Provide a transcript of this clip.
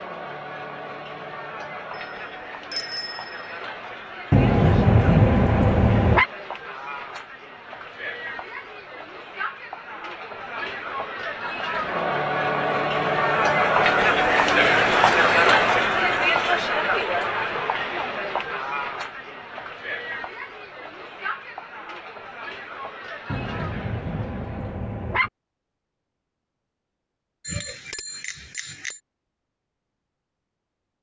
(no speech)